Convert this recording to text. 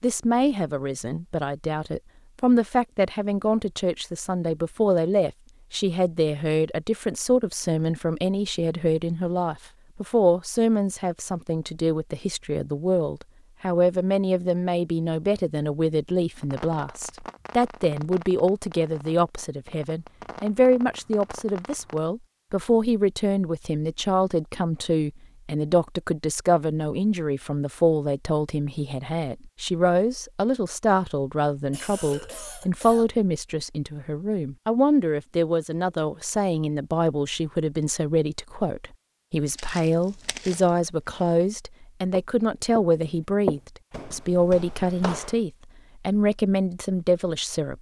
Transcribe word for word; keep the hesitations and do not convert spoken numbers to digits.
This may have arisen, but I doubt it, from the fact that having gone to church the Sunday before they left, she had there heard a different sort of sermon from any she had heard in her life. Before, sermons have something to do with the history of the world. However, many of them may be no better than a withered leaf in the blast. That, then, would be altogether the opposite of heaven, and very much the opposite of this world. Before he returned with him, the child had come to, and the doctor could discover no injury from the fall they told him he had had. She rose, a little startled rather than troubled, and followed her mistress into her room. I wonder if there was another saying in the Bible she would have been so ready to quote. He was pale, his eyes were closed, and they could not tell whether he breathed. He must be already cutting his teeth, and recommended some devilish syrup